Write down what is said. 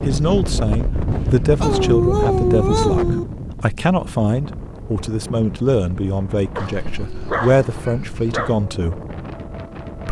Here's an old saying, the devil's children have the devil's luck. I cannot find, or to this moment learn beyond vague conjecture, where the French fleet had gone to.